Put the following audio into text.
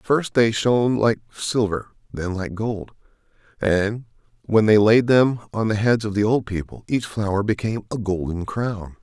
First they shone like silver, then like gold. And when they laid them on the heads of the old people, each flower became a golden crown.